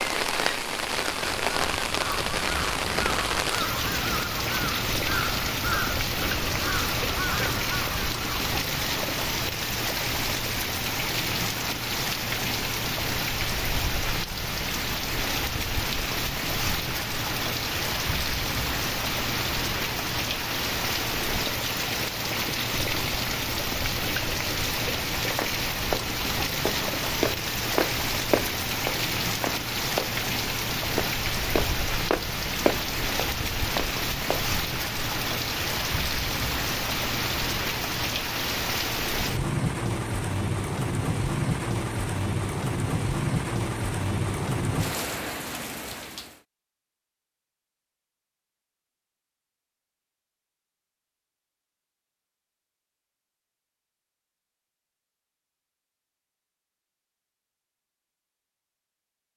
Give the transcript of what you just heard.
(no speech)